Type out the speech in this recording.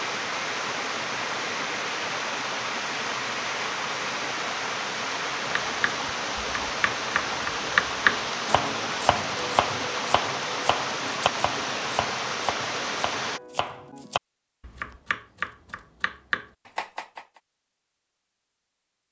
(no speech)